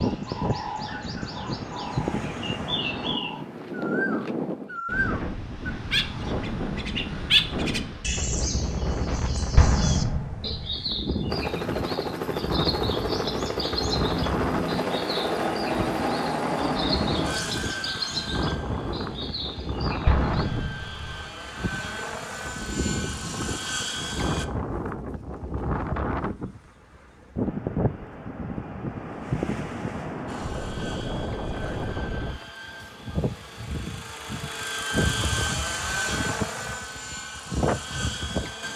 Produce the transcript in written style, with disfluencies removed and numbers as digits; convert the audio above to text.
(no speech)